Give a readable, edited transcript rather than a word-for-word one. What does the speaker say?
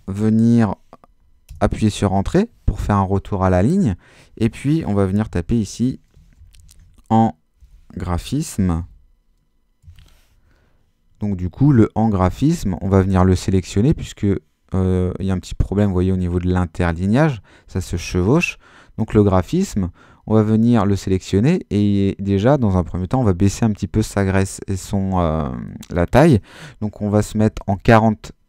venir appuyer sur Entrée pour faire un retour à la ligne. Et puis, on va venir taper ici en graphisme. Donc du coup, le en graphisme, on va venir le sélectionner puisque il y a un petit problème, vous voyez, au niveau de l'interlignage. Ça se chevauche. Donc le graphisme, on va venir le sélectionner et déjà, dans un premier temps, on va baisser un petit peu sa graisse et la taille. Donc on va se mettre en 40